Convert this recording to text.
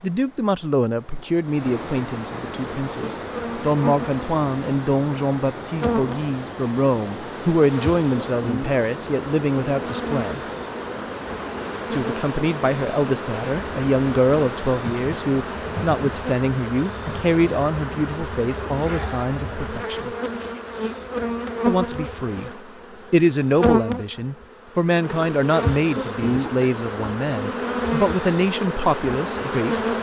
The Duc de Matalona procured me the acquaintance of the two princes, Don Marc Antoine and Don Jean Baptiste Borghese from Rome, who were enjoying themselves in Paris, yet living without display. She was accompanied by her eldest daughter, a young girl of 12 years, who, notwithstanding her youth, carried on her beautiful face all the signs of perfection. I want to be free. It is a noble ambition, for mankind are not made to be the slaves of one man, but with a nation populous, great,